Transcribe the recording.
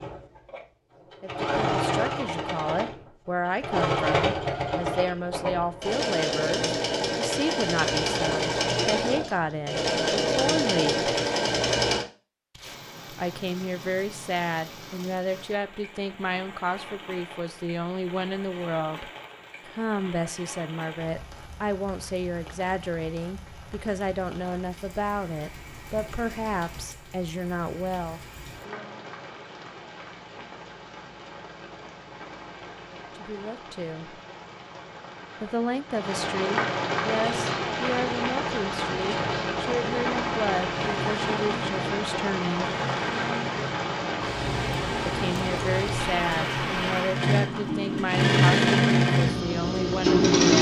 If the People's Truck, as you call it, where I come from, as they are mostly all field laborers, the seed would not be sown, the hay got in, the corn leaked. I came here very sad, and rather too apt to think my own cause for grief was the only one in the world. Come, Bessie, said Margaret, I won't say you're exaggerating, because I don't know enough about it, but perhaps, as you're not well. To be looked to. With the length of a street, yes, the every milking street, she had heard of blood before she reached her first turning. I came here very sad, and rather to have to think my own was the only one in the world.